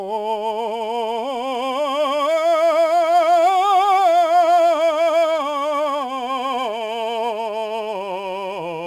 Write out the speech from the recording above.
(no speech)